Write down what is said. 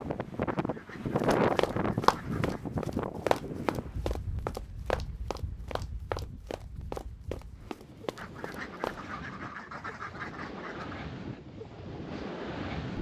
(no speech)